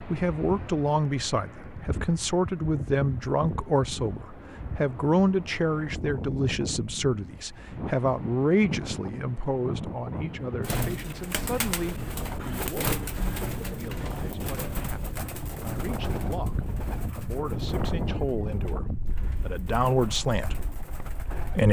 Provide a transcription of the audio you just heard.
We have worked along beside them, have consorted with them drunk or sober, have grown to cherish their delicious absurdities, have outrageously imposed on each other's patience, and suddenly we realized what had happened. When I reached the block, I bored a 6-inch hole into her at a downward slant.